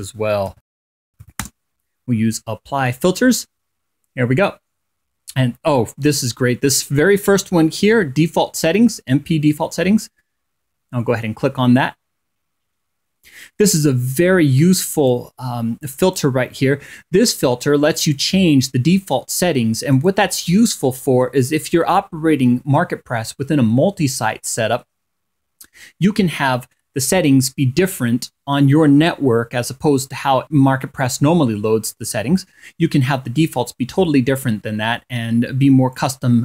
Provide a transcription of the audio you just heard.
as well. We use apply filters. There we go. And oh, this is great. This very first one here, default settings, MP default settings. I'll go ahead and click on that. This is a very useful filter right here. This filter lets you change the default settings. And what that's useful for is if you're operating MarketPress within a multi-site setup, you can have the settings be different on your network as opposed to how MarketPress normally loads the settings. You can have the defaults be totally different than that and be more custom